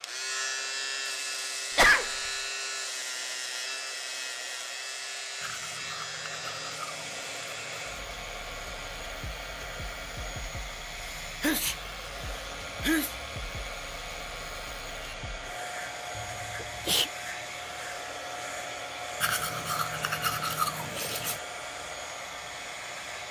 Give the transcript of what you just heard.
(no speech)